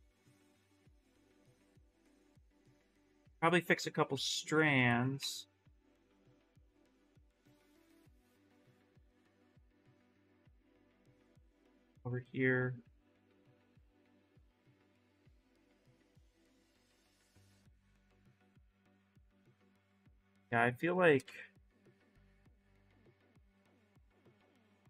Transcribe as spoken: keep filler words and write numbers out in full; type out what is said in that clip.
Probably fix a couple strands. Over here. Yeah, I feel like